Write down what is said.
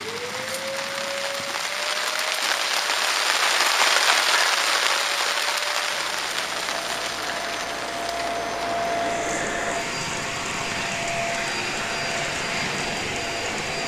(no speech)